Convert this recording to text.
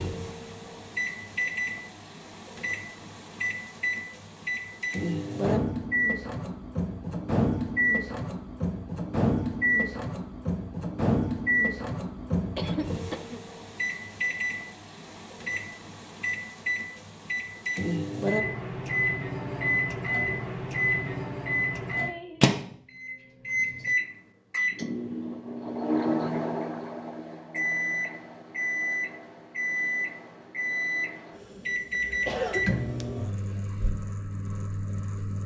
(no speech)